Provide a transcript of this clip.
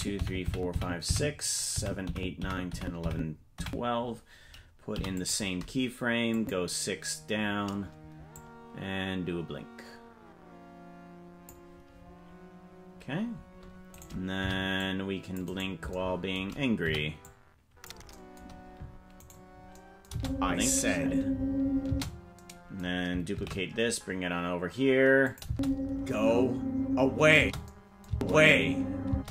2, 3, 4, 5, 6, 7, 8, 9, 10, 11, 12. Put in the same keyframe, go 6 down, and do a blink. Okay. And then we can blink while being angry. I said. And then duplicate this, bring it on over here. Go away. Away.